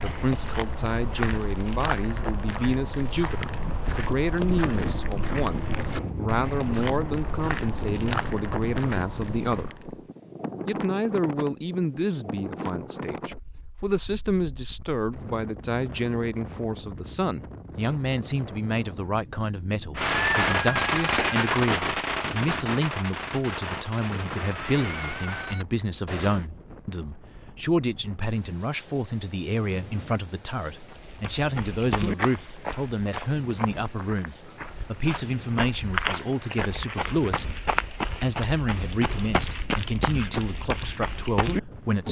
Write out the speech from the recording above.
The principal tide-generating bodies will be Venus and Jupiter, the greater nearness of one rather more than compensating for the greater mass of the other. Yet neither will even this be the final stage, for the system is disturbed by the tide-generating force of the sun. The young man seemed to be made of the right kind of metal, was industrious and agreeable, and Mr. Lincoln looked forward to the time when he could have Billy with him in a business of his own. Shoreditch and Paddington rushed forth into the area in front of the turret, and shouting to those on the roof, told them that Hearn was in the upper room, a piece of information which was altogether superfluous, as the hammering had recommenced and continued till the clock struck 12, when it